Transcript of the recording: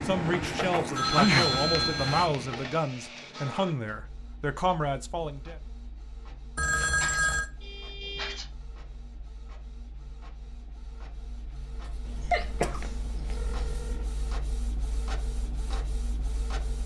Some reached shelves of the plateau almost at the mouths of the guns and hung there, their comrades falling dead.